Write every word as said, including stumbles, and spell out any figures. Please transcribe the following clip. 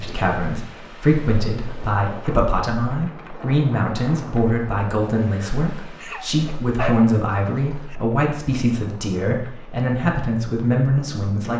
caverns frequented by hippopotami, green mountains bordered by golden lacework, sheep with horns of ivory, a white species of deer, and inhabitants with membranous wings like